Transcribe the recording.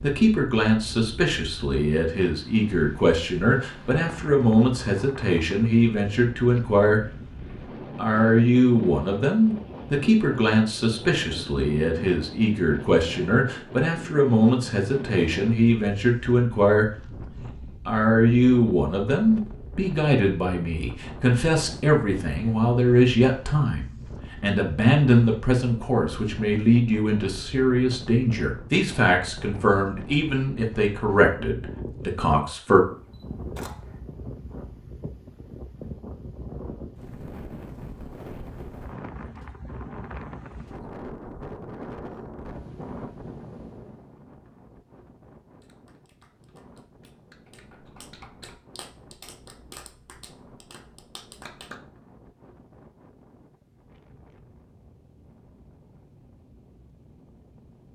The keeper glanced suspiciously at his eager questioner, but after a moment's hesitation he ventured to inquire, "Are you one of them?" The keeper glanced suspiciously at his eager questioner, but after a moment's hesitation he ventured to inquire, "Are you one of them? Be guided by me, confess everything while there is yet time, and abandon the present course which may lead you into serious danger." These facts confirmed, even if they corrected, Lecoq's